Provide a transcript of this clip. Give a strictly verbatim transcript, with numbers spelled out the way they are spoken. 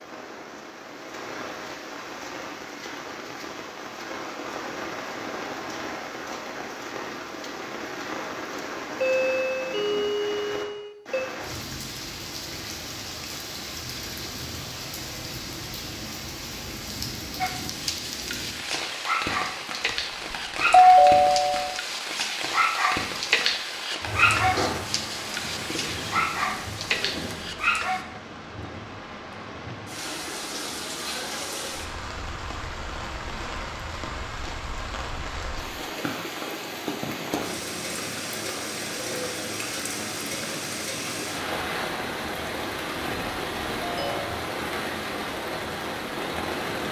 (no speech)